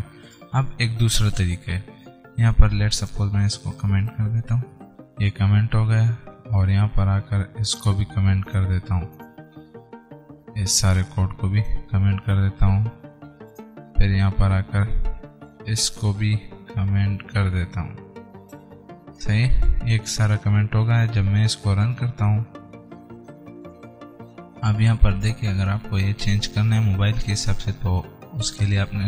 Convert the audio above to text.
अब एक दूसरा तरीका है, यहाँ पर लेट सपोज मैं इसको कमेंट कर देता हूँ, ये कमेंट हो गया, और यहाँ पर आकर इसको भी कमेंट कर देता हूँ, इस सारे कोड को भी कमेंट कर देता हूँ, फिर यहाँ पर आकर इसको भी कमेंट कर देता हूँ। सही, एक सारा कमेंट हो गया। जब मैं इसको रन करता हूँ, अब यहाँ पर देखिए, अगर आपको ये चेंज करना है मोबाइल के हिसाब से तो उसके लिए आपने